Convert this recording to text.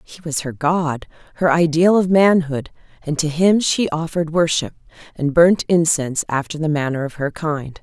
He was her god, her ideal of manhood, and to him she offered worship and burnt incense after the manner of her kind.